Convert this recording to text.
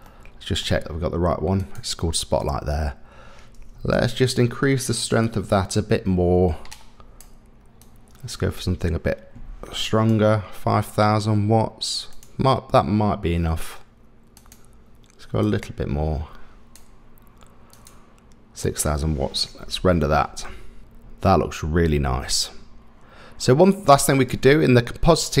Let's just check that we've got the right one. It's called Spotlight there. Let's just increase the strength of that a bit more. Let's go for something a bit stronger. 5,000 watts. That might be enough. Let's go a little bit more. 6,000 watts. Let's render that. That looks really nice. So one last thing we could do in the compositing